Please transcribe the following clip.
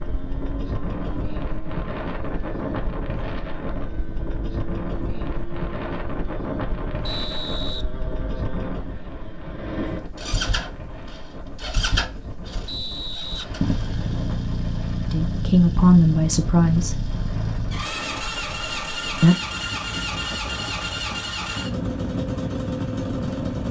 Came upon them by surprise.